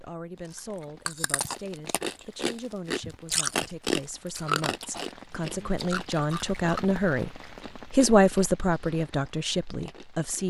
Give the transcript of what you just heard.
already been sold, as above stated, the change of ownership was not to take place for some months. Consequently, John took out in a hurry. His wife was the property of Dr. Shipley, of C.